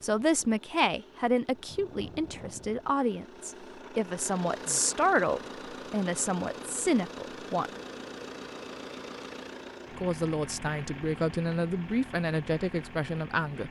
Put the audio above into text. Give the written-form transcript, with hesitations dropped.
So this McKay had an acutely interested audience, if a somewhat startled and a somewhat cynical one. Caused the Lord Stein to break out in another brief and energetic expression of anger